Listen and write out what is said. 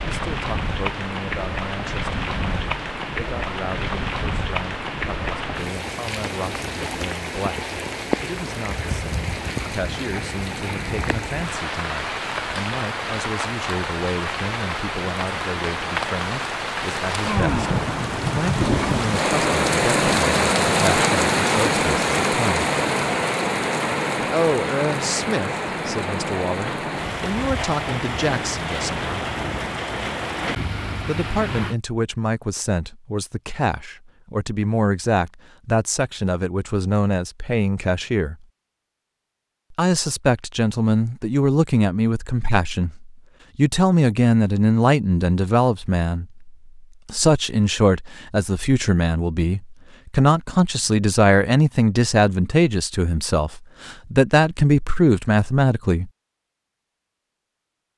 He still talked brokenly about my interest in the night. They got louder than the first round. Practically, Comrade Rocket was wearing black, but it was not the same. The cashier seemed to have taken a fancy to Mike, and Mike, as was usually the way with him when people went out of their way to be friendly, was at his best. Mike was becoming accustomed to recognizing the cashier who showed faces at times. "Oh, Smith," said Mr. Waller, "when you were talking to Jackson just now." The department into which Mike was sent was the cash, or to be more exact, that section of it which was known as paying cashier. "I suspect, gentlemen, that you are looking at me with compassion. You tell me again that an enlightened and developed man, such, in short, as the future man will be, cannot consciously desire anything disadvantageous to himself, that can be proved mathematically.